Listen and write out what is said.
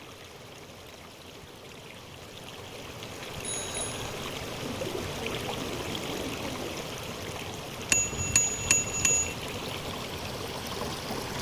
(no speech)